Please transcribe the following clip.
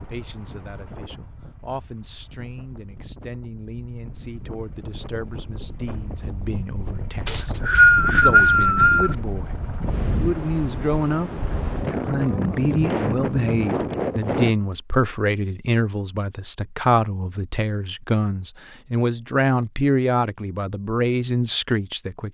Patience of that official, often strained in extending leniency toward the disturber's misdeeds, had been overtaxed. He's always been a good boy. Good when he was growing up. Kind and obedient and well behaved. The din was perforated at intervals by the staccato of the Terror's guns, and was drowned periodically by the brazen screech that